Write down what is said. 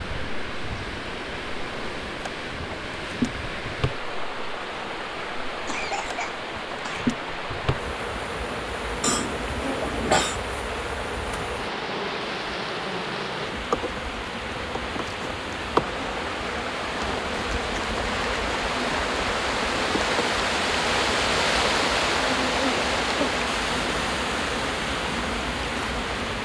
(no speech)